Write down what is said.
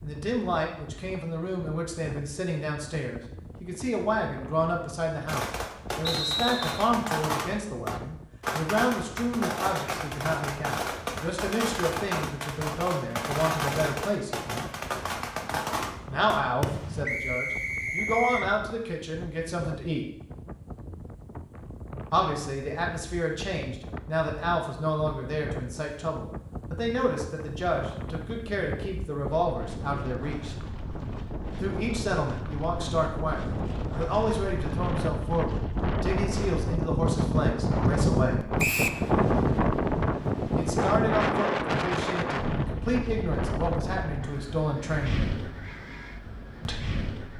In the dim light which came from the room in which they had been sitting downstairs, he could see a wagon drawn up beside the house. There was a stack of farm tools against the wagon, and the ground was strewn with objects he could not make out. Just a mixture of things which had been thrown there for want of a better place, he thought. "Now, Al," said the judge, "you go on out to the kitchen and get something to eat." Obviously, the atmosphere had changed now that Alf was no longer there to incite trouble, but they noticed that the judge took good care to keep the revolvers out of their reach. Through each settlement he walked stark quiet, but always ready to throw himself forward, dig his heels into the horse's flanks, and race away. He'd started on foot from Big Shanty, in complete ignorance of what was happening to his stolen train.